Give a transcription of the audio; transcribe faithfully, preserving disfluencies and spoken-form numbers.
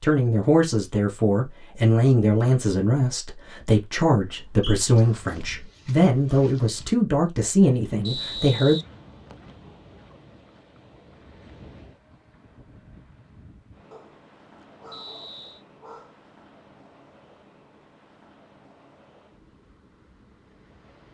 Turning their horses, therefore, and laying their lances in rest, they charged the pursuing French. Then, though it was too dark to see anything, they heard